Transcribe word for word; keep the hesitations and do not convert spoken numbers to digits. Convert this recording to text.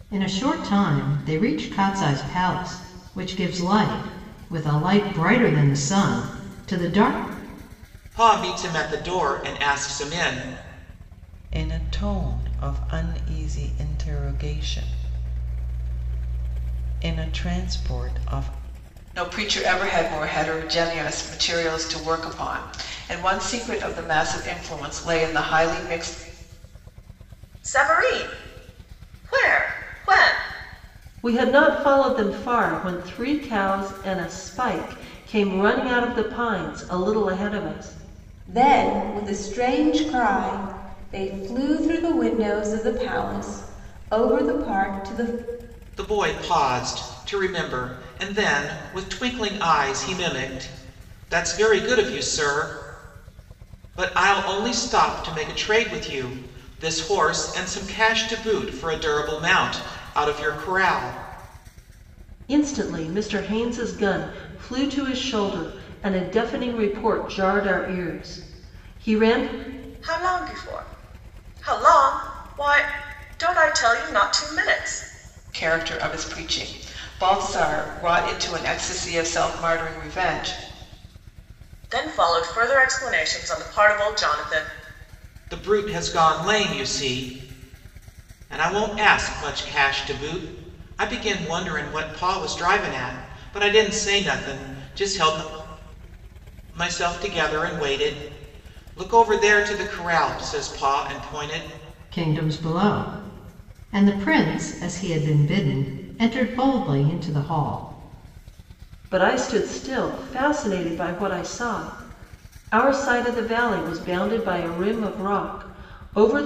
In a short time, they reached Kotzai's palace, which gives light, with a light brighter than the sun, to the dark. Pa meets him at the door and asks him in. In a tone of uneasy interrogation. In a transport of... No preacher ever had more heterogeneous materials to work upon, and one secret of the massive influence lay in the highly mixed... Severine! Where? When? We had not followed them far when three cows and a spike came running out of the pines a little ahead of us. Then, with a strange cry, they flew through the windows of the palace, over the park to the... The boy paused to remember, and then, with twinkling eyes, he mimicked, "That's very good of you, sir. But I'll only stop to make a trade with you, this horse and some cash to boot for a durable mount out of your corral." Instantly, Mister Haynes's gun flew to his shoulder, and a deafening report jarred our ears. He ran... How long before? How long? Why, don't I tell you, not two minutes. Character of his preaching. Balthasar wrought into an ecstasy of self-martyring revenge. Then followed further explanations on the part of old Jonathan. The brute has gone lame, you see. And I won't ask much cash to boot. I began wondering what Pa was driving at, but I didn't say nothing, just held myself together and waited. "Look over there to the corral," says Pa, and pointed. Kingdoms below. And the prince, as he had been bidden, entered boldly into the hall. But I stood still, fascinated by what I saw. Our side of the valley was bounded by a rim of rock. Over